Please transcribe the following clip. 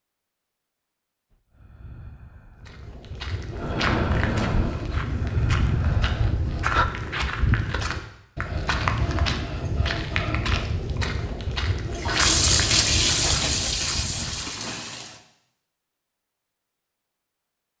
(no speech)